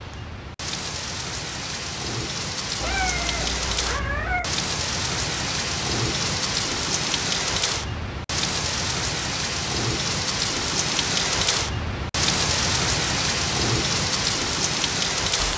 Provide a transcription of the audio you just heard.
(no speech)